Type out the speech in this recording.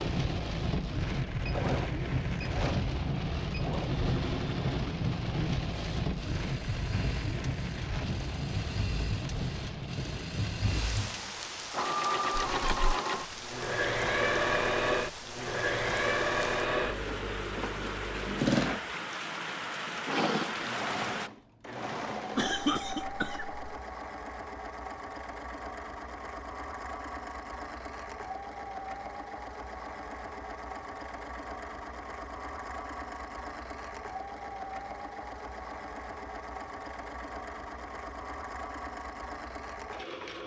(no speech)